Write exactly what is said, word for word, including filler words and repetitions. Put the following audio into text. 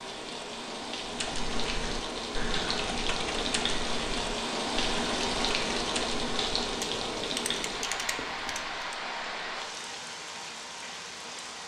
(no speech)